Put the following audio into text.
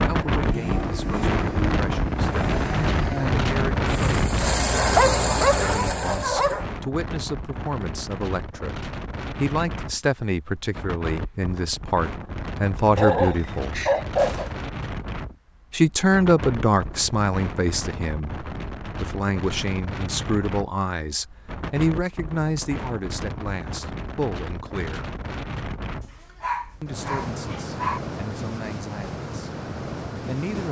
Alphabet Games was one of the professionals that had the to witness a performance of Elektra. He liked Stephanie particularly in this part and thought her beautiful. She turned up a dark, smiling face to him, with languishing, inscrutable eyes, and he recognized the artist at last, full and clear. Disturbances and his own anxieties, and neither